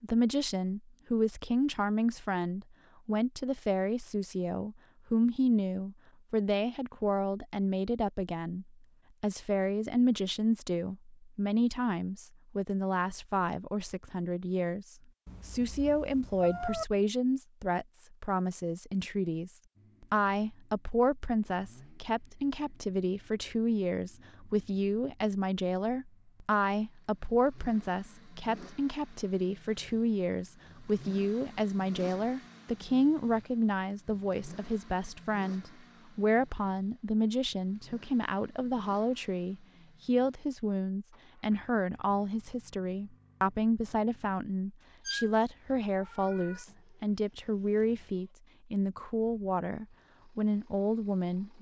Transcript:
The magician, who was King Charming's friend, went to the fairy Soussio, whom he knew, for they had quarrelled and made it up again, as fairies and magicians do, many times within the last 500 or 600 years. Soussio employed persuasions, threats, promises, entreaties. I, a poor princess, kept in captivity for 2 years, with you as my jailer? I, a poor princess, kept in captivity for 2 years, with you as my jailer? The king recognized the voice of his best friend, whereupon the magician took him out of the hollow tree, healed his wounds, and heard all his history. Stopping beside a fountain, she let her hair fall loose, and dipped her weary feet in the cool water, when an old woman